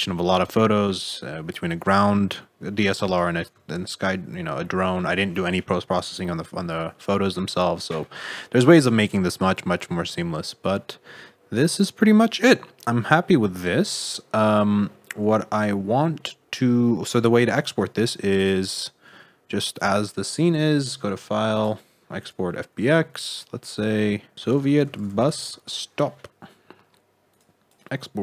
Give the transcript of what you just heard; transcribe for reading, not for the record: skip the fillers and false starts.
of a lot of photos between a ground DSLR and sky, a drone. I didn't do any post-processing on the photos themselves, so there's ways of making this much more seamless. But this is pretty much it. I'm happy with this. What I want to, so the way to export this is just as the scene is, go to File, Export FBX. Let's say Soviet bus stop. Export.